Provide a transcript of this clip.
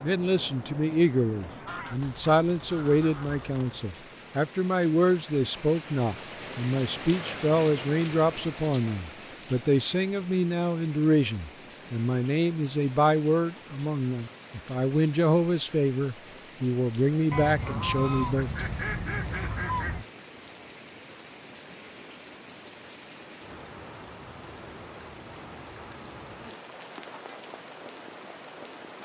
Men listened to me eagerly, and in silence awaited my counsel. After my words they spoke not, and my speech fell as raindrops upon them. But they sing of me now in derision, and my name is a byword among them. If I win Jehovah's favor, he will bring me back and show me mercy.